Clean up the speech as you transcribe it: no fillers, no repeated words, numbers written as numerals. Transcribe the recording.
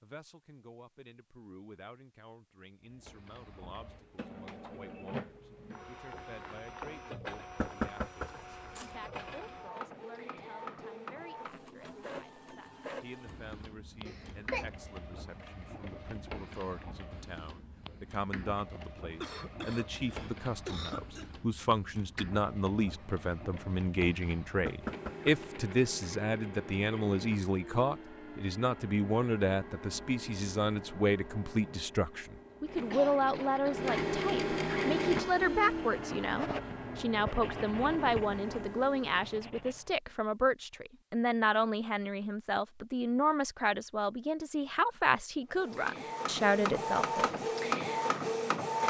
The vessel can go up and into Peru without encountering insurmountable obstacles among its white waters, which are fed by a great number of hardy Africans. In fact, both girls learned Italian very early during their time in Savannah. He and the family received an excellent reception from the principal authorities of the town, the commandant of the place, and the chief of the custom house, whose functions did not in the least prevent them from engaging in trade. If to this is added that the animal is easily caught, it is not to be wondered at that the species is on its way to complete destruction. We could whittle out letters like type, make each letter backwards, you know. She now poked them one by one into the glowing ashes with a stick from a birch tree. And then not only Henry himself, but the enormous crowd as well began to see how fast he could run. It shouted itself hoarse.